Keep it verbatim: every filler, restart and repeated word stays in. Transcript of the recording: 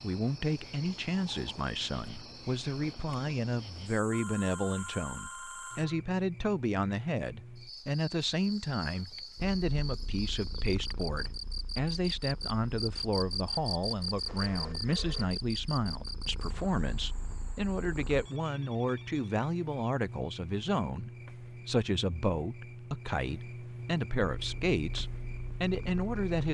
"We won't take any chances, my son," was the reply in a very benevolent tone, as he patted Toby on the head, and at the same time handed him a piece of pasteboard. As they stepped onto the floor of the hall and looked round, Missus Knightley smiled. His performance, in order to get one or two valuable articles of his own, such as a boat, a kite, and a pair of skates, and in order that his